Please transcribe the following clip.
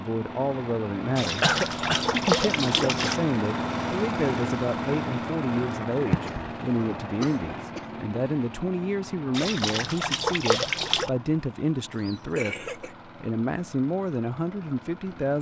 avoid all irrelevant matter. I content myself with saying that Felipe was about 48 years of age when he went to the Indies, and that in the 20 years he remained there he succeeded, by dint of industry and thrift, in amassing more than 150,000